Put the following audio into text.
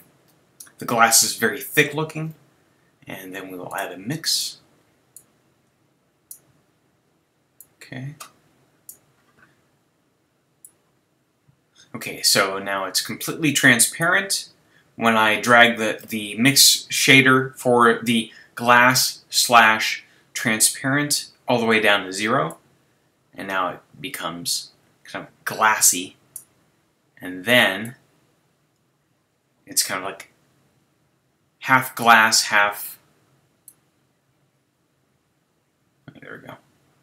The glass is very thick looking, and then we will add a mix. Okay. Okay, so now it's completely transparent. When I drag the mix shader for the glass / transparent all the way down to 0, and now it becomes kind of glassy, and then it's kind of like half glass, half, there we go,